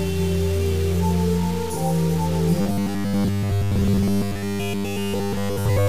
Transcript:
(no speech)